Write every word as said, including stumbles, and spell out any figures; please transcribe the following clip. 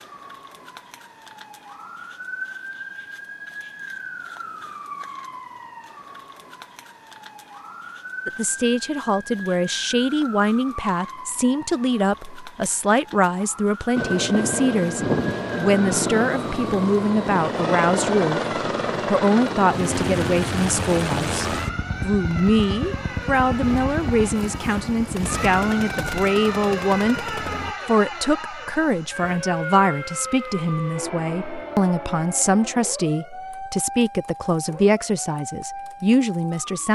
The stage had halted where a shady, winding path seemed to lead up a slight rise through a plantation of cedars. When the stir of people moving about aroused Ruth, her only thought was to get away from the schoolhouse. "Through me?" growled the miller, raising his countenance and scowling at the brave old woman, for it took courage for Aunt Elvira to speak to him in this way, calling upon some trustee to speak at the close of the exercises, usually Mister